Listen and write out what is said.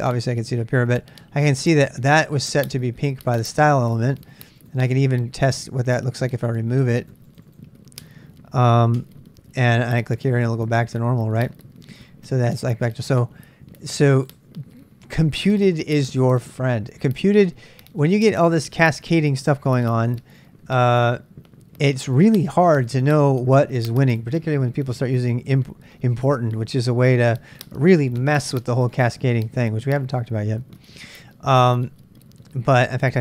obviously I can see it up here, but I can see that that was set to be pink by the style element, and I can even test what that looks like if I remove it. And I click here and it'll go back to normal, right? So that's like back to, so computed is your friend. Computed, when you get all this cascading stuff going on, it's really hard to know what is winning, particularly when people start using important, which is a way to really mess with the whole cascading thing, which we haven't talked about yet. But in fact,